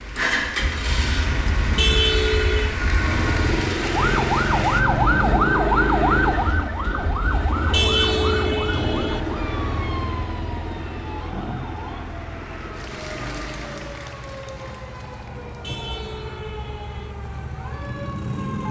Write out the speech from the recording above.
(no speech)